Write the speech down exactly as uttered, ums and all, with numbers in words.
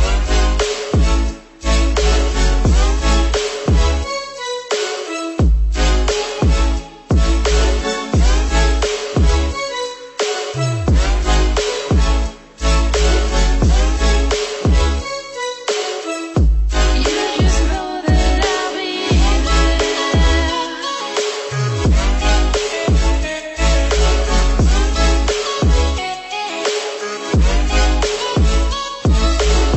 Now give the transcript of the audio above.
(no speech)